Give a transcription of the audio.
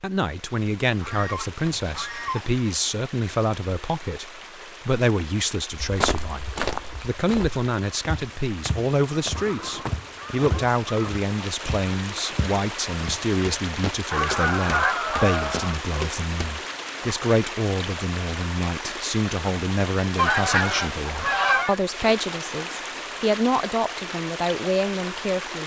At night, when he again carried off the princess, the peas certainly fell out of her pocket, but they were useless to trace her by. The cunning little man had scattered peas all over the streets. He looked out over the endless plains, white and mysteriously beautiful as they lay, bathed in the glow of the moon. This great orb of the northern light seemed to hold a never-ending fascination for him. Father's prejudices, he had not adopted them without weighing them carefully.